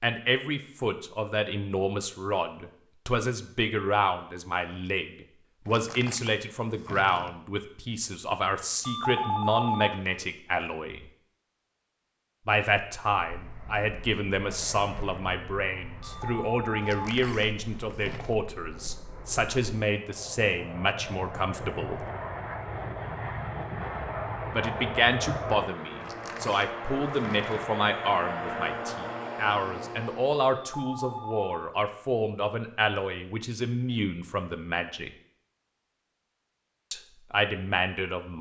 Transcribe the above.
and every foot of that enormous rod, 'twas as big around as my leg, was insulated from the ground with pieces of our secret non-magnetic alloy. By that time, I had given them a sample of my brains through ordering a rearrangement of their quarters, such as made the same much more comfortable. But it began to bother me, so I pulled the metal from my arm with my teeth. Ours and all our tools of war are formed of an alloy which is immune from the magic. I demanded of